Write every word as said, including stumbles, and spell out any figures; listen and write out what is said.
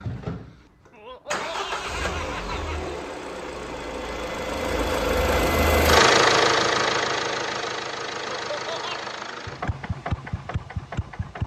(no speech)